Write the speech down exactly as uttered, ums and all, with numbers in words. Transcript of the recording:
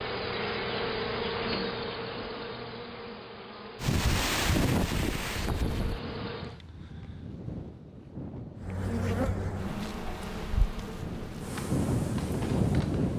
(no speech)